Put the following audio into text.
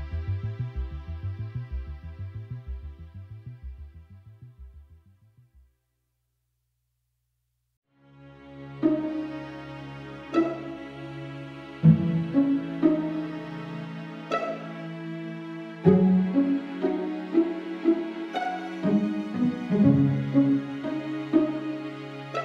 (no speech)